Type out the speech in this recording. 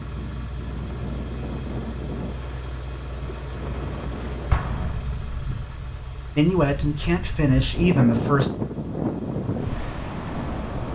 Minuet and can't finish even the first